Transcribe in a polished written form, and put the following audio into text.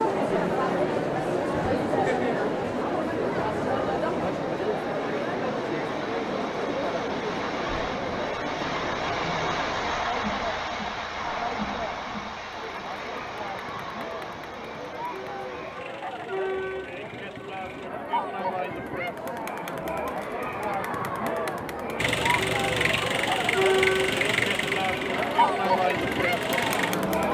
(no speech)